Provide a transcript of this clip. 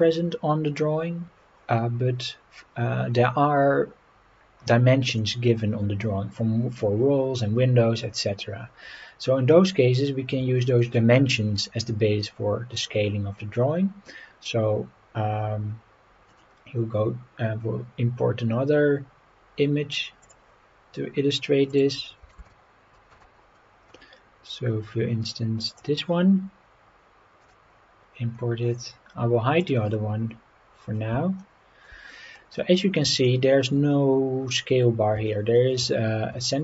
present on the drawing, but there are dimensions given on the drawing for walls and windows, etc. So in those cases we can use those dimensions as the basis for the scaling of the drawing. So we'll import another image to illustrate this. So for instance this one, import it. I will hide the other one for now. So as you can see, there's no scale bar here. There is a